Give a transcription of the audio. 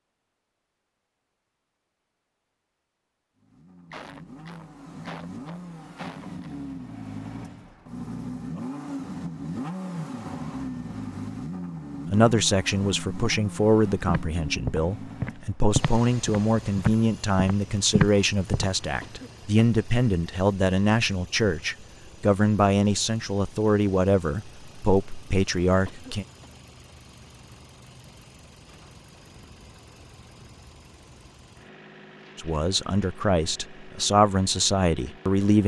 Another section was for pushing forward the comprehension bill and postponing to a more convenient time the consideration of the Test Act. The Independent held that a national church, governed by any central authority whatever, Pope, Patriarch, King, was, under Christ, a sovereign society, relieving